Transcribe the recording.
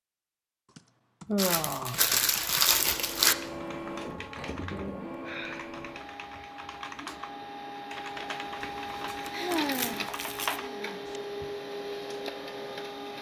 (no speech)